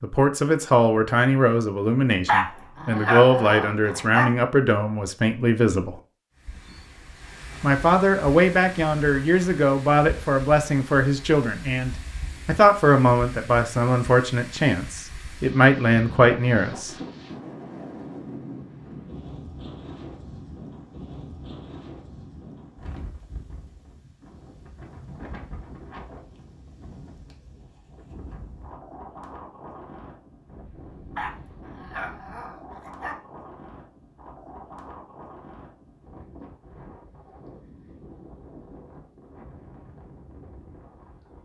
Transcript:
The ports of its hull were tiny rows of illumination, and the glow of light under its rounding upper dome was faintly visible. My father, away back yonder, years ago, bought it for a blessing for his children, and I thought for a moment that by some unfortunate chance, it might land quite near us.